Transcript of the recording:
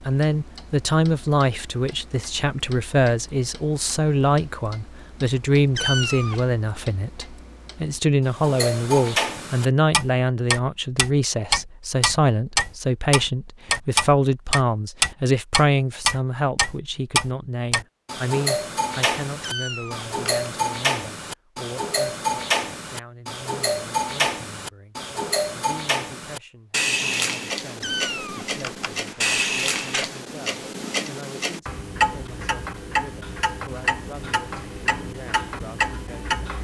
And then the time of life to which this chapter refers is also like one, that a dream comes in well enough in it. It stood in a hollow in the wall, and the knight lay under the arch of the recess, so silent, so patient, with folded palms, as if praying for some help which he could not name. I mean, I cannot remember when I began to remember, or what down in the morning remembering. The depression